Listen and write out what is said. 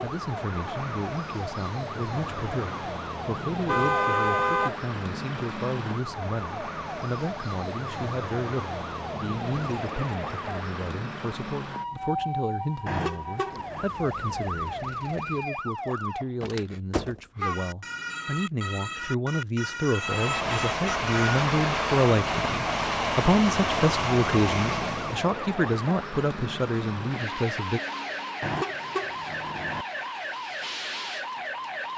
This information grew into a salmon that was much preferred, for Clotilde lived for her afflicted family seemed to require the use of money, and of that commodity she had very little, being mainly dependent upon her brother for support. The fortune teller hinted, moreover, that for a consideration he might be able to afford material aid in the search for the well. An evening walk through one of these thoroughfares was a sight to be remembered for a lifetime. Upon such festival occasions a shopkeeper does not put up his shutters and leave his place of business.